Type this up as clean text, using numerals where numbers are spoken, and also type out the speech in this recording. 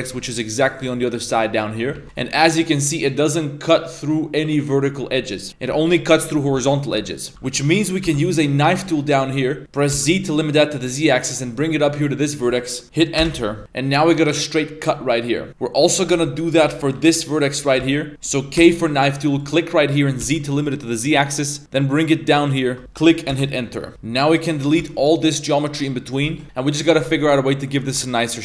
which is exactly on the other side down here. And as you can see, it doesn't cut through any vertical edges. It only cuts through horizontal edges, which means we can use a knife tool down here, press Z to limit that to the Z axis and bring it up here to this vertex, hit enter, and now we got a straight cut right here. We're also gonna do that for this vertex right here. So K for knife tool, click right here and Z to limit it to the Z axis, then bring it down here, click and hit enter. Now we can delete all this geometry in between, and we just gotta figure out a way to give this a nicer